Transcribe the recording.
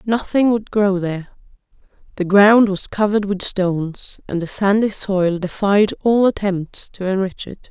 Nothing would grow there. The ground was covered with stones, and the sandy soil defied all attempts to enrich it.